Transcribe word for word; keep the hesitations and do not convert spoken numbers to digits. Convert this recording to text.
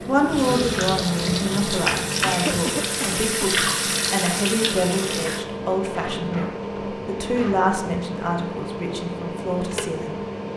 One word was in a glass by a book, a big book, and a heavy bevel-edged, old-fashioned mirror, the two last mentioned articles reaching from floor to ceiling.